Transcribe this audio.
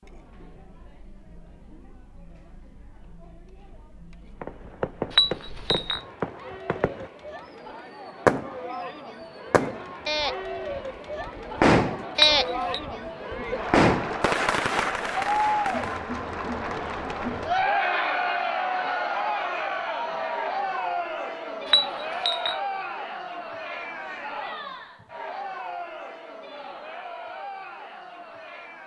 (no speech)